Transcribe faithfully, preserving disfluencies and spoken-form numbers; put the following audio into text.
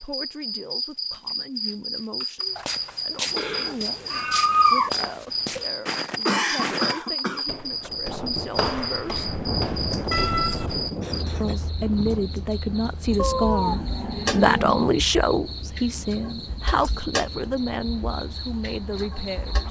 Poetry deals with common human emotions and almost without their vocabulary thinks he can express himself in verse. The girls admitted that they could not see the scar. That only shows, he said, how clever the man was who made the repairs.